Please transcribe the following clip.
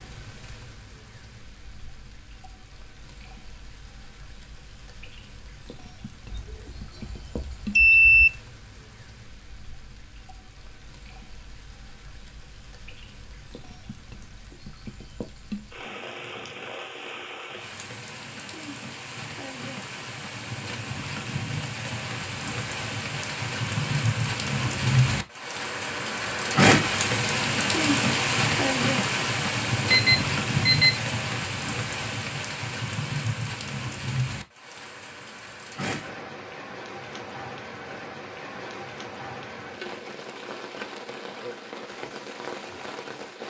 (no speech)